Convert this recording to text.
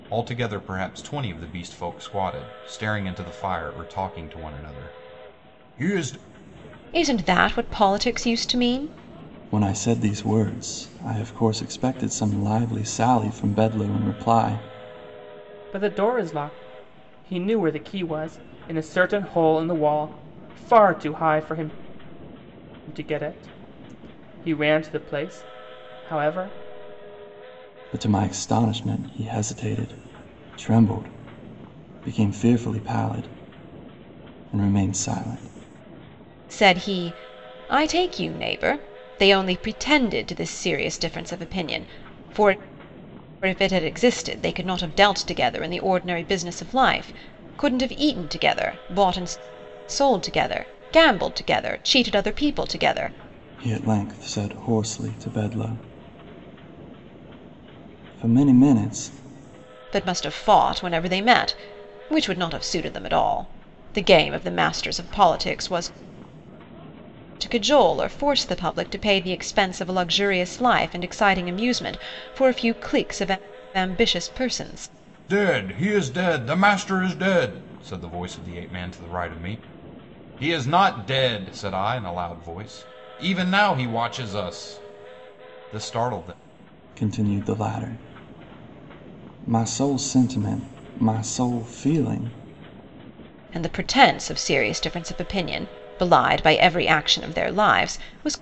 Altogether perhaps 20 of the beast folk squatted, staring into the fire or talking to one another. Isn't that what politics used to mean? When I said these words, I of course expected some lively sally from Bedloe in reply. But the door is locked. He knew where the key was, in a certain hole in the wall, far too high for him to get at. He ran to the place, however. But to my astonishment, he hesitated, trembled, became fearfully pallid, and remained silent. Said he, I take you, neighbour, they only pretended to this serious difference of opinion, for if it had existed, they could not have dealt together in the ordinary business of life, couldn't have eaten together, bought and sold together, gambled together, cheated other people together. He at length said hoarsely to Bedloe. For many minutes. But must have fought whenever they met, which would not have suited them at all. The game of the masters of politics was to cajole or force the public to pay the expense of a luxurious life and exciting amusement for a few cliques of ambitious persons. Dead! He is dead! The master is dead! Said the voice of the ape-man to the right of me. He is not dead, said I in a loud voice. Even now he watches us. This startled them, continued the latter. My sole sentiment, my sole feeling. And the pretence of serious difference of opinion, belied by every action of their lives, was